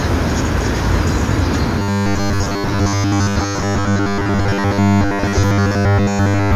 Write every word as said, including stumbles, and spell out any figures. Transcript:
(no speech)